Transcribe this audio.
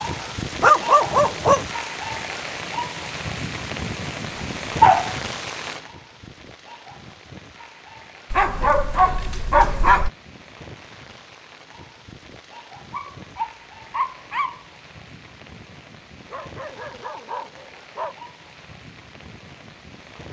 (no speech)